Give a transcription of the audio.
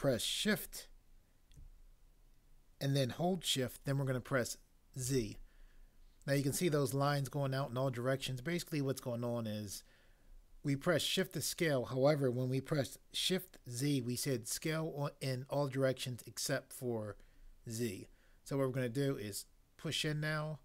press Shift and then hold Shift, then we're going to press Z. Now you can see those lines going out in all directions. Basically what's going on is we press Shift to scale. However, when we press Shift Z, we said scale in all directions except for Z. So what we're going to do is push in now,